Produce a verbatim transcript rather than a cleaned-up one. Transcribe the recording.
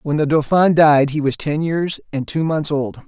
When the Dauphin died, he was ten years and two months old.